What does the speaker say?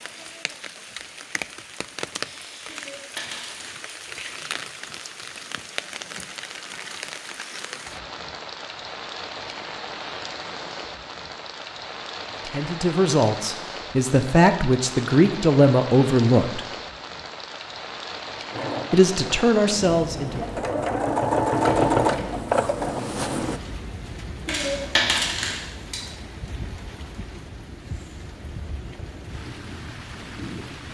Tentative results is the fact which the Greek dilemma overlooked. It is to turn ourselves into...